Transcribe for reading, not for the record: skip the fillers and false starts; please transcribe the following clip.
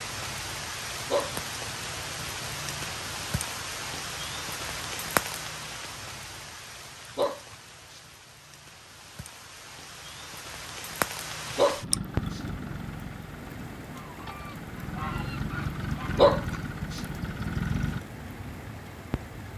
(no speech)